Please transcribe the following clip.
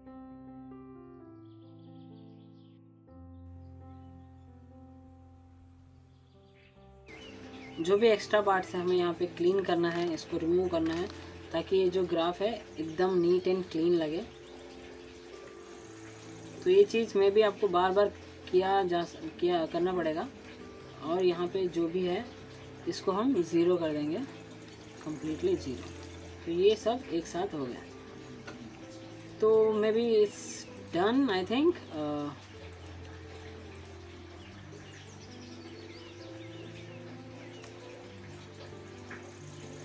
जो भी extra parts हैं हमें यहाँ पे क्लीन करना है, इसको रिमूव करना है ताकि ये जो ग्राफ है एकदम नीट एंड क्लीन लगे। तो ये चीज़ में भी आपको बार बार करना पड़ेगा। और यहाँ पे जो भी है इसको हम 0 कर देंगे, कम्प्लीटली 0। तो ये सब एक साथ हो गया। तो may be it's done I think.